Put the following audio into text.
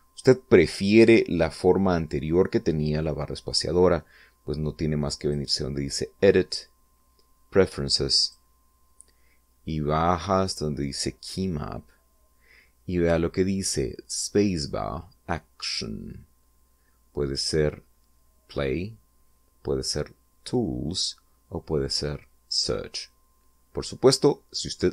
Usted prefiere la forma anterior que tenía la barra espaciadora, pues no tiene más que venirse donde dice Edit, Preferences, y baja hasta donde dice Key Map, y vea lo que dice Spacebar Action. Puede ser Play, puede ser Tools o puede ser Search. Por supuesto, si usted